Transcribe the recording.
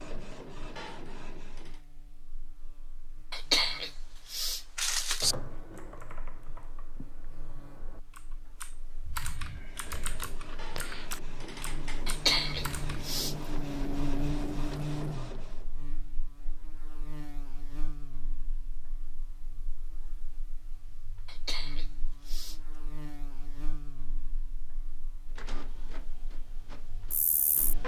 (no speech)